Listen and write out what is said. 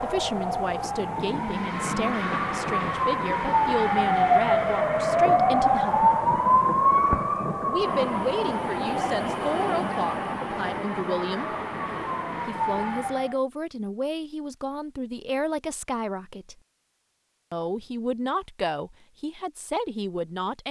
The fisherman's wife stood gaping and staring at the strange figure, but the old man in red walked straight into the hut. "We've been waiting for you since 4 o'clock, replied Uncle William. He flung his leg over it, and away he was gone through the air like a skyrocket. No, he would not go. He had said he would not,